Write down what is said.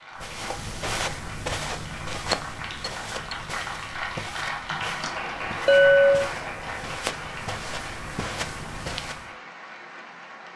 (no speech)